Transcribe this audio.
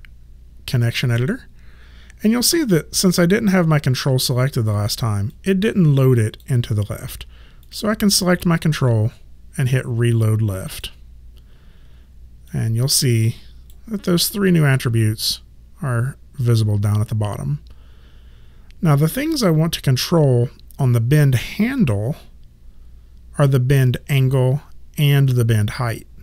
connection editor. And you'll see that since I didn't have my control selected the last time, it didn't load it into the left. So I can select my control and hit reload left. And you'll see that those 3 new attributes are visible down at the bottom. Now the things I want to control on the bend handle are the bend angle and the bend height.